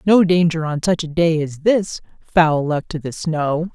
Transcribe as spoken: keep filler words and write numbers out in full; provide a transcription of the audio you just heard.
No danger on such a day as this, foul luck to the snow.